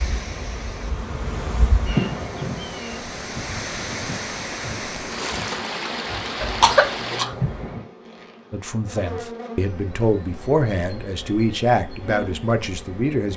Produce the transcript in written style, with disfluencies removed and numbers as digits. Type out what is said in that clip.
From Fenf. He had been told beforehand as to each act about as much as the reader has